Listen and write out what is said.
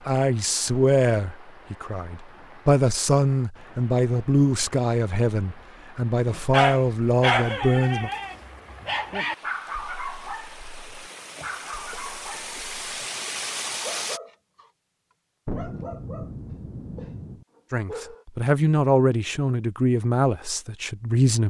"I swear," he cried, "by the sun and by the blue sky of heaven and by the fire of love that burns my..." Strength. But have you not already shown a degree of malice that should reasonably